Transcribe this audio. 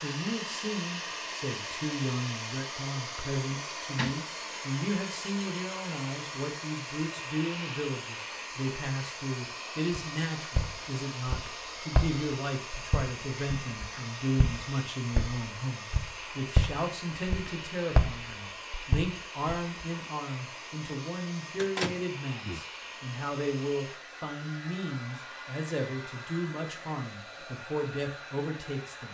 "It may seem," said two young reptile peasants to me, "when you have seen with your own eyes what these brutes do in the villages they pass through, it is natural, is it not, to give your life to try to prevent them from doing as much in your own home." With shouts intended to terrify them, linked arm in arm into one infuriated mass, and how they will find means, as ever, to do much harm before death overtakes them.